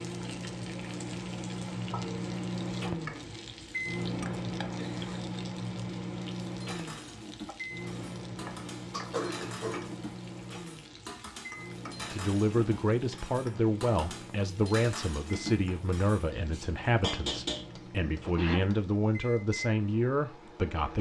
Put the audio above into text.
Deliver the greatest part of their wealth as the ransom of the city of Minerva and its inhabitants, and before the end of the winter of the same year begot the